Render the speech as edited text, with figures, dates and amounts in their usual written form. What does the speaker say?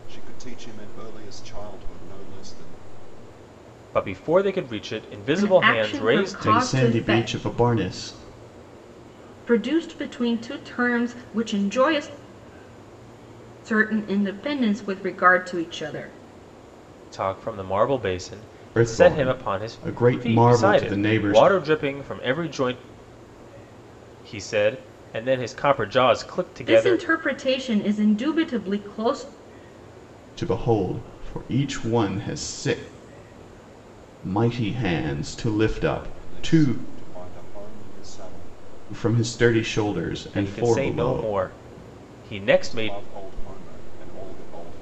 She could teach him in earliest childhood, no less than... But before they could reach it, invisible hands raised to the sandy beach of Abarnis. Produced between two terms which enjoy a certain independence with regard to each other. Talk from the marble basin, and set him upon his feet, a great marvel to the neighbors, water dripping from every joint, he said, and then his copper jaws clicked together. This interpretation is indubitably close to behold, for each one has 6 mighty hands to lift up, 2 from his sturdy shoulders, and 4 below. No more. He next made